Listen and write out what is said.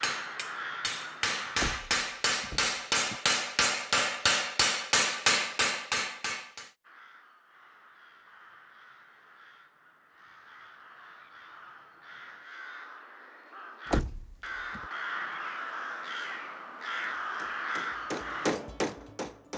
(no speech)